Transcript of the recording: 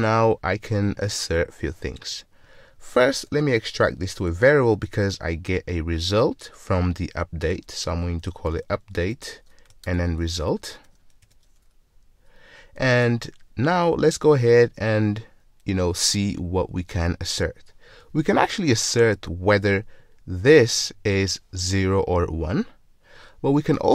Now I can assert a few things. First, let me extract this to a variable because I get a result from the update. So I'm going to call it update and then result. And now let's go ahead and see what we can assert. We can actually assert whether this is 0 or 1, but we can also